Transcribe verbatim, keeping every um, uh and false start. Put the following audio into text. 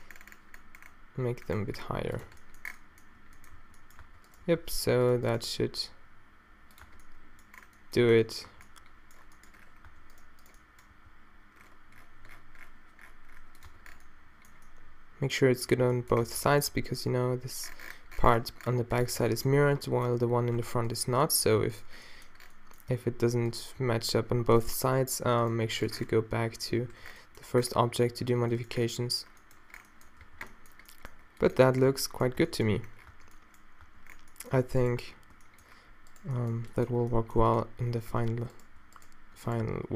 make them a bit higher. Yep, so that should do it. Make sure it's good on both sides, because you know this part on the back side is mirrored while the one in the front is not. So if if it doesn't match up on both sides, uh, make sure to go back to the first object to do modifications. But that looks quite good to me. I think um, that will work well in the final final